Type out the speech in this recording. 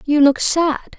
You look sad.